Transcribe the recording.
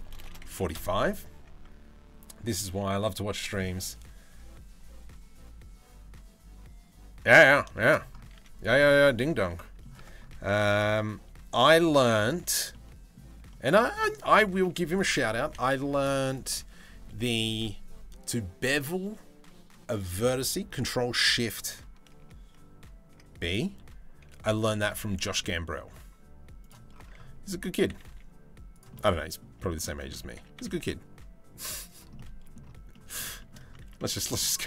45. This is why I love to watch streams. Yeah, ding dong. I learnt, and I will give him a shout out, I learnt to bevel a vertice, Control Shift B. I learned that from Josh Gambrell. He's a good kid. I don't know, he's probably the same age as me. He's a good kid. Let's just